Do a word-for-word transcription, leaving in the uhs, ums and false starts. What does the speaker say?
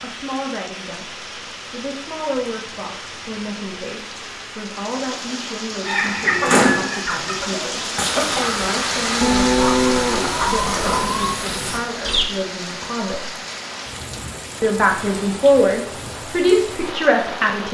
A small writing desk with a smaller workbox for measuring tape was all that each young lady considered occupied with music. A large family the parlor lived in the closet. Their backwards and forwards produced picturesque attitudes.